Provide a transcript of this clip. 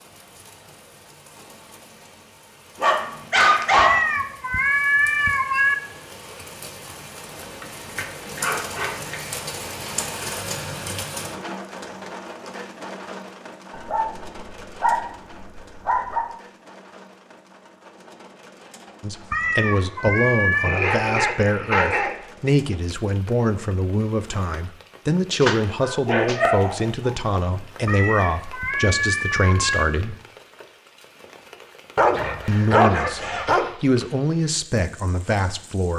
And was alone on a vast bare earth, naked as when born from the womb of time. Then the children hustled the old folks into the tonneau, and they were off, just as the train started. Enormous. He was only a speck on the vast floor.